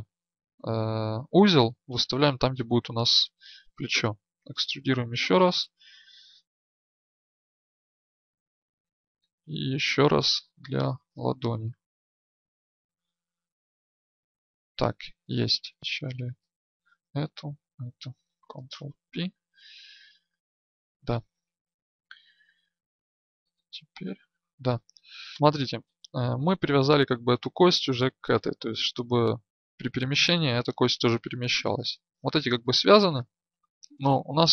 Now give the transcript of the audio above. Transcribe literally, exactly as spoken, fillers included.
э, узел выставляем там, где будет у нас плечо. Экструдируем еще раз. И еще раз для ладони. Так, есть. Вначале эту, эту. контрол-P. Да. Теперь, да. Смотрите, мы привязали как бы эту кость уже к этой. То есть, чтобы при перемещении эта кость тоже перемещалась. Вот эти как бы связаны. Но у нас